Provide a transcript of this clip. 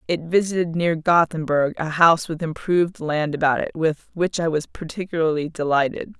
It visited near Gothenburg a house with improved land about it, with which I was particularly delighted.